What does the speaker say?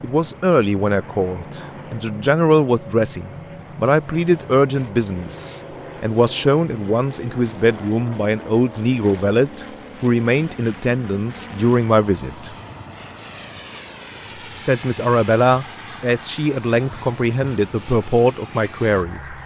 It was early when I called, and the general was dressing, but I pleaded urgent business, and was shown at once into his bedroom by an old negro valet, who remained in attendance during my visit. Said Miss Arabella, as she at length comprehended the purport of my query.